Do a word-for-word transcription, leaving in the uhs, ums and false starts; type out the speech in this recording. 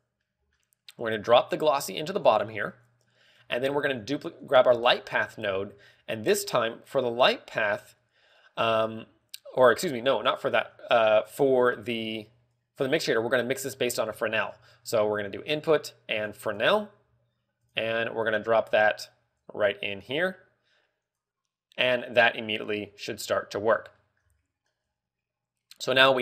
We're going to drop the glossy into the bottom here, and then we're going to duplicate, grab our light path node, and this time for the light path, um, or excuse me, no, not for that, uh, for the for the mix shader, we're going to mix this based on a Fresnel. So we're going to do input and Fresnel, and we're going to drop that right in here, and that immediately should start to work. So now we